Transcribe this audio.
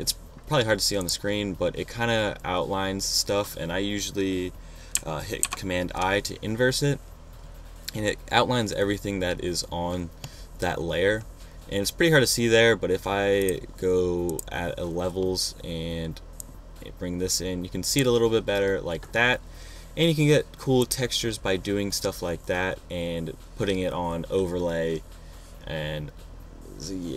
It's probably hard to see on the screen, but it kind of outlines stuff, and I usually hit Command I to inverse it, and it outlines everything that is on that layer. And it's pretty hard to see there, but if I go at levels and bring this in, you can see it a little bit better like that. And you can get cool textures by doing stuff like that and putting it on overlay and